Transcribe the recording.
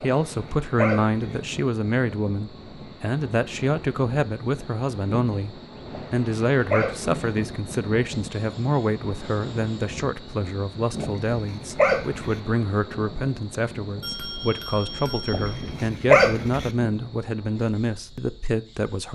He also put her in mind that she was a married woman, and that she ought to cohabit with her husband only, and desired her to suffer these considerations to have more weight with her than the short pleasure of lustful dalliance, which would bring her to repentance afterwards, would cause trouble to her, and yet would not amend what had been done amiss. The pit that was